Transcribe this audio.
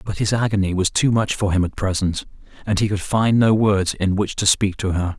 but his agony was too much for him at present, and he could find no words in which to speak to her.